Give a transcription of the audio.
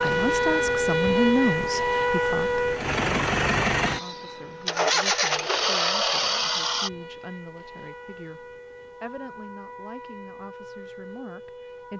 I must ask someone who knows, he thought. The officer, who was looking with curiosity at his huge unmilitary figure, evidently not liking the officer's remark,